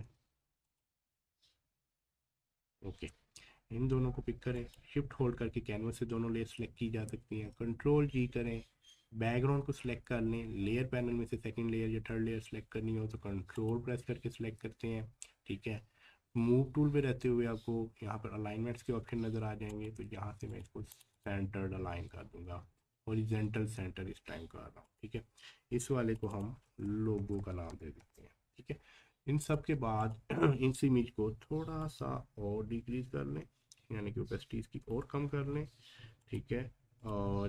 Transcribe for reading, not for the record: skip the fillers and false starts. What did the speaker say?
Okay, इन दोनों को pick करें, शिफ्ट होल्ड करके कैनवस से दोनों लेयर सेलेक्ट की जा सकती हैं। कंट्रोल जी करें, बैकग्राउंड को सिलेक्ट कर लें, लेयर पैनल में से सेकंड लेयर या थर्ड लेयर सेलेक्ट करनी हो तो कंट्रोल प्रेस करके सिलेक्ट करते हैं, ठीक है। मूव टूल पे रहते हुए आपको यहाँ पर अलाइनमेंट्स के ऑप्शन नज़र आ जाएंगे, तो यहाँ से मैं इसको सेंटर्ड अलाइन कर दूंगा, हॉरिजॉन्टल सेंटर इस टाइम कर रहा हूँ, ठीक है। इस वाले को हम लोगो का नाम दे देते हैं, ठीक है। इन सब के बाद इस इमेज को थोड़ा सा और डिक्रीज कर लें, यानी कि ओपेसिटी इसकी और कम कर लें, ठीक है। और